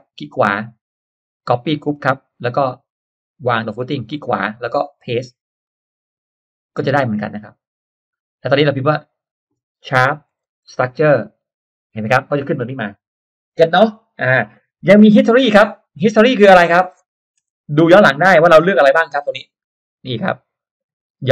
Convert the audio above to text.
คลิกขวา copy group ครับแล้วก็วางตรง footing คลิกขวาแล้วก็ paste ก็จะได้เหมือนกันนะครับแล้วตอนนี้เราพิมพ์ว่า sharp structure เห็นไหมครับก็จะขึ้นแบบนี้มาเก็ตเนาะยังมี history ครับ history คืออะไรครับดูย้อนหลังได้ว่าเราเลือกอะไรบ้างครับตัวนี้นี่ครับ